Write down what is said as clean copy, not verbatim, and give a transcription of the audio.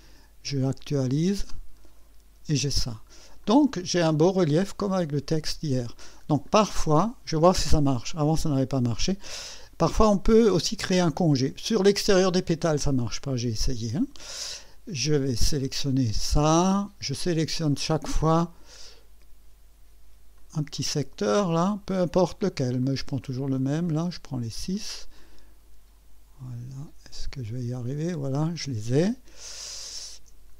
Je actualise et j'ai ça. Donc j'ai un beau relief comme avec le texte d'hier. Donc parfois, je vais voir si ça marche. Avant ça n'avait pas marché. Parfois on peut aussi créer un congé. Sur l'extérieur des pétales ça ne marche pas, j'ai essayé. Hein. Je vais sélectionner ça. Je sélectionne chaque fois un petit secteur là, peu importe lequel, mais je prends toujours le même. Là je prends les 6. Voilà, est-ce que je vais y arriver? Voilà, je les ai.